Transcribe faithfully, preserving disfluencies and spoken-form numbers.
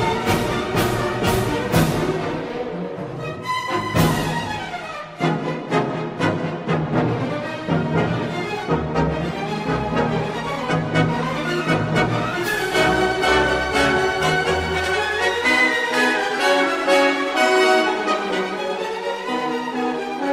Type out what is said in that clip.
(no speech)